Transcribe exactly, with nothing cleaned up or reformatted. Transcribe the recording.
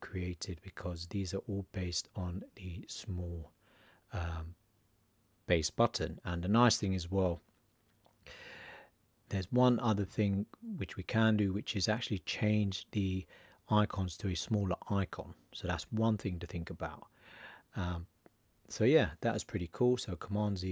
created, because these are all based on the small um, base button. And the nice thing as well, there's one other thing which we can do, which is actually change the icons to a smaller icon. So that's one thing to think about. Um, so yeah, that is pretty cool. So Command Z